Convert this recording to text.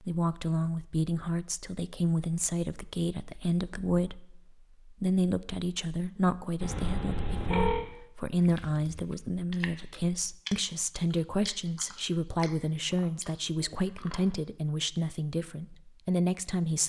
They walked along with beating hearts till they came within sight of the gate at the end of the wood. Then they looked at each other, not quite as they had looked before, for in their eyes there was the memory of a kiss. Anxious, tender questions, she replied with an assurance that she was quite contented and wished nothing different. And the next time he saw